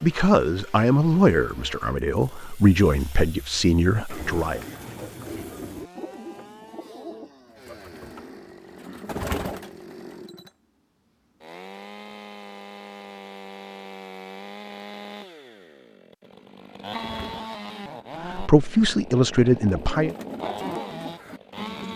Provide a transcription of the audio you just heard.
Because I am a lawyer, Mr. Armadale, rejoined Pedgift Sr. dryly. Profusely illustrated in the